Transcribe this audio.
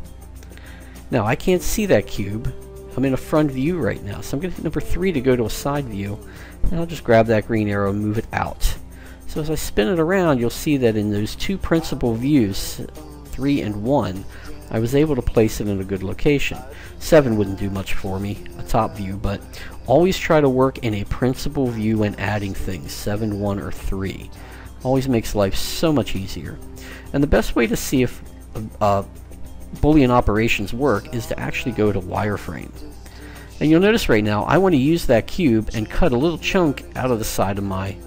Now, I can't see that cube. I'm in a front view right now, so I'm going to hit number 3 to go to a side view. And I'll just grab that green arrow and move it out. So as I spin it around, you'll see that in those 2 principal views, 3 and 1, I was able to place it in a good location. 7 wouldn't do much for me, a top view, but always try to work in a principal view when adding things, 7, 1, or 3. Always makes life so much easier. And the best way to see if Boolean operations work is to actually go to wireframe. And you'll notice right now I want to use that cube and cut a little chunk out of the side of my